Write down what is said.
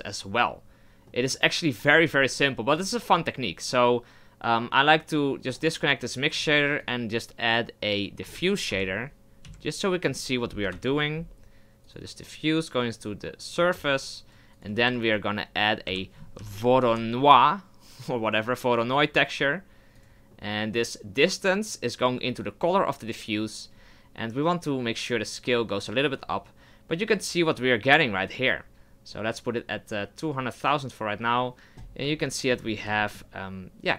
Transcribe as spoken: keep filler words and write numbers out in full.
as well. It is actually very, very simple, but this is a fun technique. So um, I like to just disconnect this mix shader and just add a diffuse shader, just so we can see what we are doing. So this diffuse goes to the surface, and then we are gonna add a Voronoi, or whatever, Voronoi texture. And this distance is going into the color of the diffuse, and we want to make sure the scale goes a little bit up, but you can see what we are getting right here. So let's put it at uh, two hundred thousand for right now, and you can see that we have um, yeah,